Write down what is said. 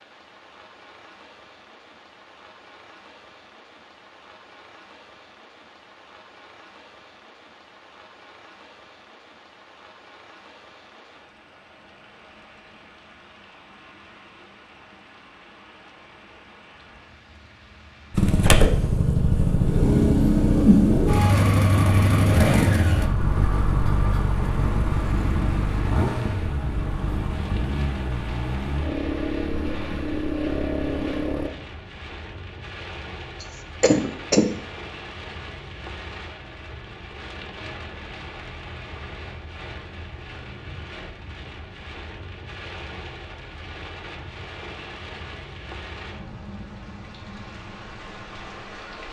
(no speech)